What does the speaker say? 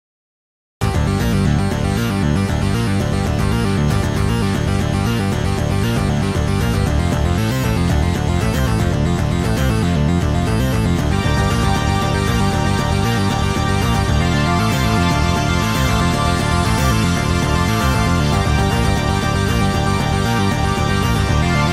(no speech)